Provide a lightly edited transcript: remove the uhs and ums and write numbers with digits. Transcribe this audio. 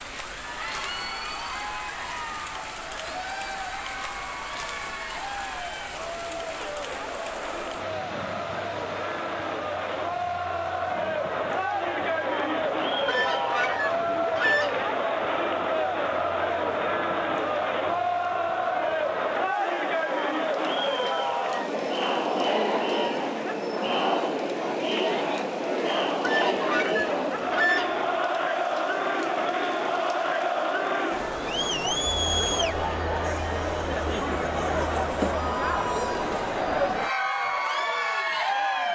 (no speech)